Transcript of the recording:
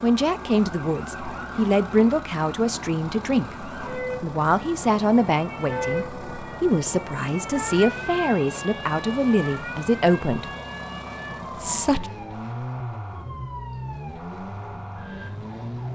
When Jack came to the woods, he led Brindle Cow to a stream to drink. And while he sat on the bank waiting, he was surprised to see a fairy slip out of a lily as it opened.